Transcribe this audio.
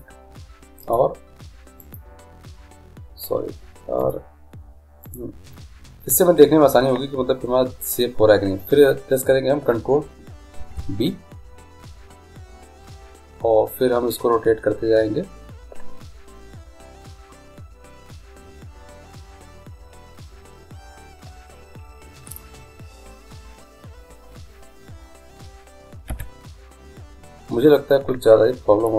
और इससे हमें देखने में आसानी होगी कि मतलब हमारा सेव हो रहा है कि नहीं। फिर प्रेस करेंगे हम कंट्रोल बी और फिर हम इसको रोटेट करते जाएंगे। मुझे लगता है कुछ ज़्यादा ही प्रॉब्लम